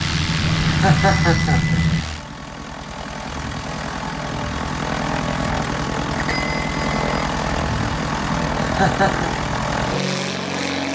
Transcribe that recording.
(no speech)